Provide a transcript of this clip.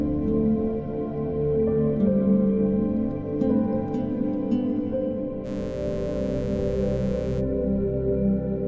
(no speech)